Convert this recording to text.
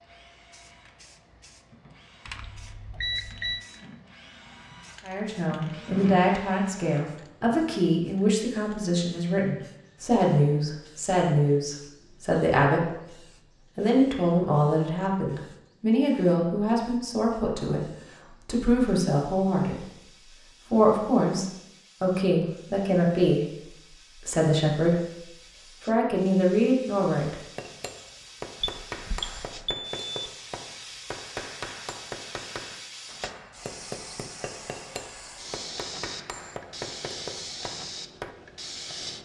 Higher tone in the diatonic scale of the key in which the composition is written. Sad news, said the abbot, and then he told him all that had happened. Many a girl who has been sore put to it to prove herself wholehearted. For, of course, O king, that cannot be, said the shepherd, for I can neither read nor write.